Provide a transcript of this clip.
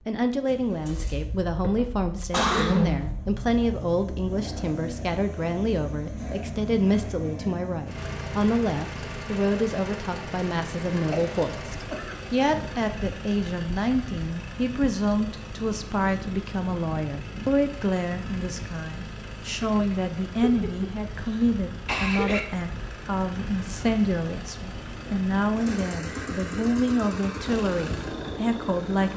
An undulating landscape, with a homely farmstead here and there, and plenty of old English timber scattered grandly over it, extended mistily to my right. On the left, the road is overtopped by masses of noble forest. Yet, at the age of 19, he presumed to aspire to become a lawyer. A great glare in the sky, showing that the enemy had committed another act of incendiarism, and now and then the booming of the artillery echoed like